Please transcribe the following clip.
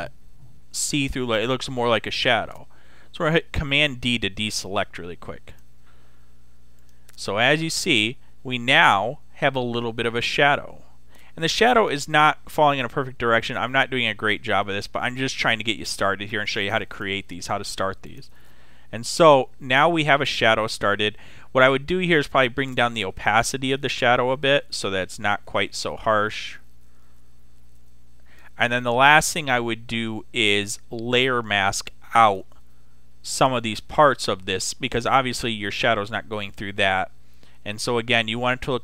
see through, it looks more like a shadow. So we'll hit Command D to deselect really quick. So as you see, we now have a little bit of a shadow. And the shadow is not falling in a perfect direction. I'm not doing a great job of this, but I'm just trying to get you started here and show you how to create these, how to start these. And so now we have a shadow started. What I would do here is probably bring down the opacity of the shadow a bit so that it's not quite so harsh. And then the last thing I would do is layer mask out some of these parts of this, because obviously your shadow is not going through that. And so again, you want it to look